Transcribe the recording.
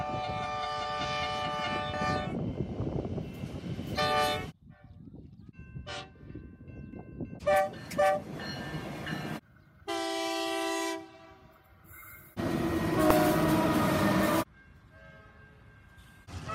(no speech)